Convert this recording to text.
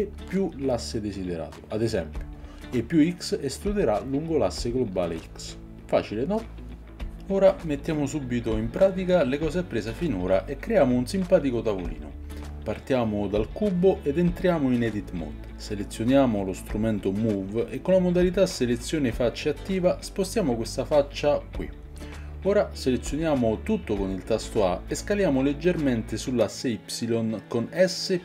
più l'asse desiderato. Ad esempio, E più x estruderà lungo l'asse globale x. Facile, no? Ora mettiamo subito in pratica le cose apprese finora e creiamo un simpatico tavolino. Partiamo dal cubo ed entriamo in Edit Mode. Selezioniamo lo strumento Move e con la modalità Selezione facce attiva spostiamo questa faccia qui. Ora selezioniamo tutto con il tasto A e scaliamo leggermente sull'asse Y con S